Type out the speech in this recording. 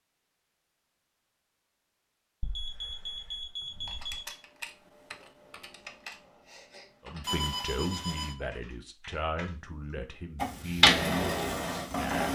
Something tells me that it is time to let him feel